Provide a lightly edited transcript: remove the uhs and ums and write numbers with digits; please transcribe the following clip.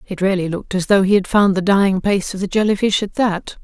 It really looked as though he had found the dying place of the jellyfish at that.